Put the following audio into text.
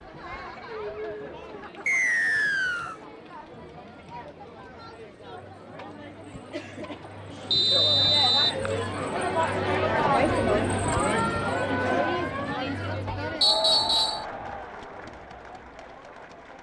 (no speech)